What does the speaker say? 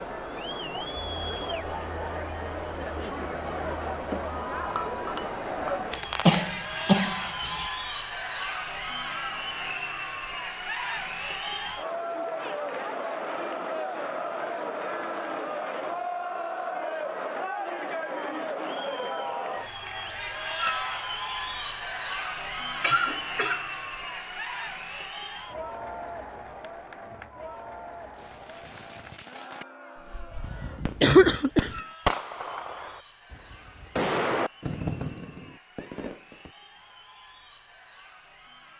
(no speech)